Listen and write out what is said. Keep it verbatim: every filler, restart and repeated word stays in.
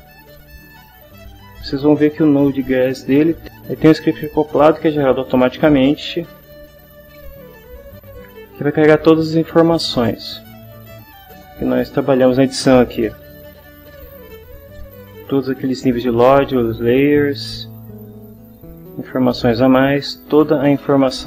Vocês vão ver que o Node.js dele tem um script acoplado que é gerado automaticamente, que vai carregar todas as informações que nós trabalhamos na edição aqui. Todos aqueles níveis de load, os layers, informações a mais, toda a informação